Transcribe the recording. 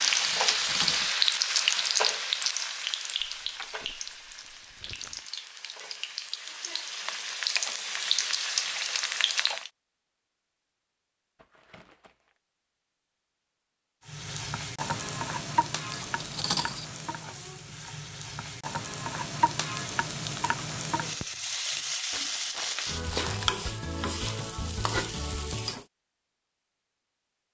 (no speech)